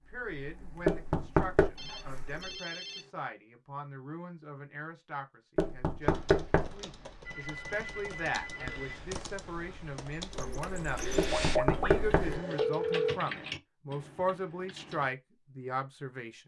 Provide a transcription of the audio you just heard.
period when the construction of democratic society upon the ruins of an aristocracy has just been completed is especially that at which this separation of men from one another and the egotism resulting from it most forcibly strike the observation.